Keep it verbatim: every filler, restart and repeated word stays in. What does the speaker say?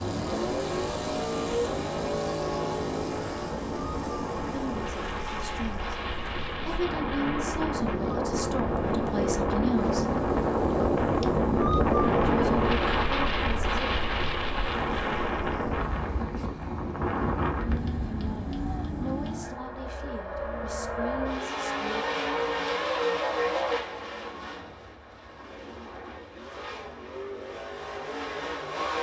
Thousands of the street, evidently uncertain whether to stop or to play something else. There was only a couple of places of noise slightly feared were screams, squeaks.